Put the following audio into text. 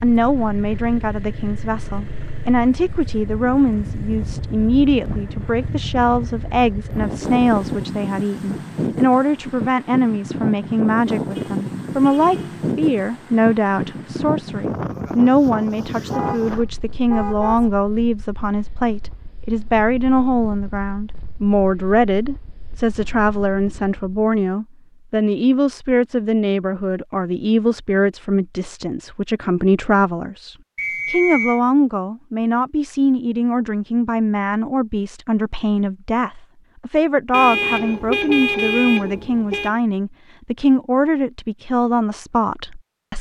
and no one may drink out of the king's vessel. In antiquity, the Romans used immediately to break the shells of eggs and of snails which they had eaten, in order to prevent enemies from making magic with them. From a like fear, no doubt, of sorcery, no one may touch the food which the king of Loango leaves upon his plate. It is buried in a hole in the ground. More dreaded, says a traveller in central Borneo, than the evil spirits of the neighborhood are the evil spirits from a distance which accompany travelers. King of Loango may not be seen eating or drinking by man or beast under pain of death. A favorite dog having broken into the room where the king was dining, the king ordered it to be killed on the spot.